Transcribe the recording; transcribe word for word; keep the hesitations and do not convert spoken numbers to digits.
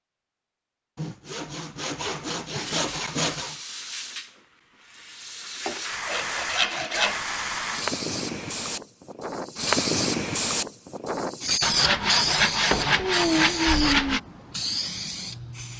(no speech)